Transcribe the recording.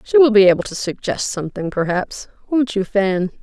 She will be able to suggest something, perhaps. Won't you, Fan?